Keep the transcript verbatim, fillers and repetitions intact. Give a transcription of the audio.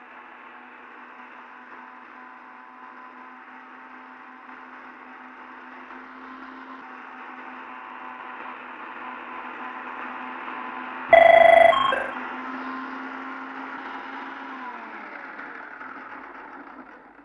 (no speech)